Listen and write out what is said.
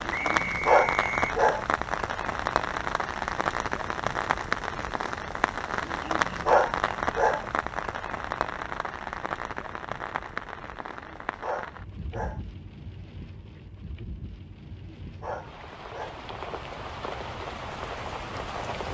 (no speech)